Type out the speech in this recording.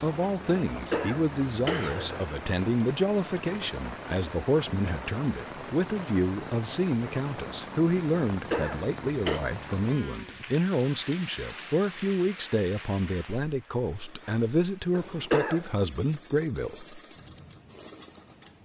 Of all things, he was desirous of attending the jollification, as the horsemen had termed it, with a view of seeing the Countess, who he learned had lately arrived from England in her own steamship, for a few weeks' stay upon the Atlantic coast and a visit to her prospective husband, Greyville.